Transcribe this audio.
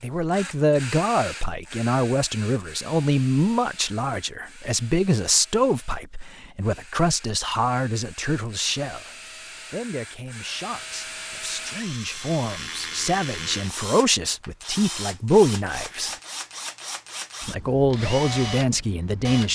They were like the gar pike in our western rivers, only much larger, as big as a stovepipe, and with a crust as hard as a turtle's shell. Then there came sharks of strange forms, savage and ferocious, with teeth like bowie knives. Like old Holger Danske in the Danish